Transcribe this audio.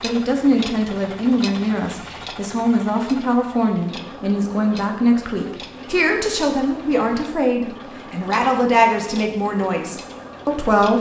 but he doesn't intend to live anywhere near us. His home is off in California, and he's going back next week. Here to show them we aren't afraid. And rattle the daggers to make more noise. 12.